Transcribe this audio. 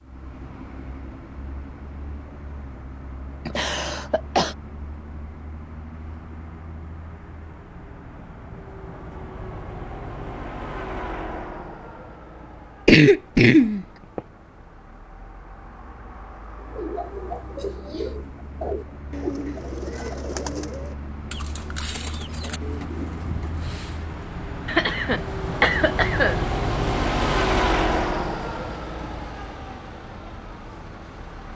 (no speech)